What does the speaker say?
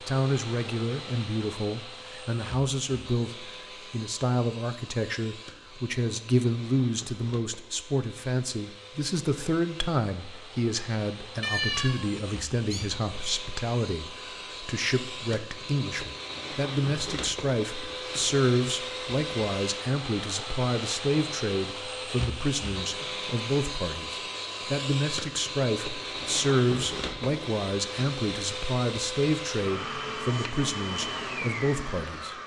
The town is regular and beautiful, and the houses are built in a style of architecture which has given Luz to the most sportive fancy. This is the third time he has had an opportunity of extending his hospitality to shipwrecked Englishmen. That domestic strife serves likewise amply to supply the slave trade from the prisoners of both parties. That domestic strife serves likewise amply to supply the slave trade from the prisoners of both parties.